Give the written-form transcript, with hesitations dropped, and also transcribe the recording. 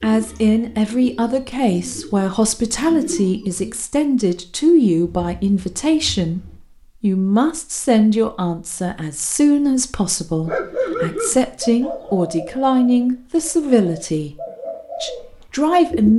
As in every other case where hospitality is extended to you by invitation, you must send your answer as soon as possible, accepting or declining the civility. Drive immediately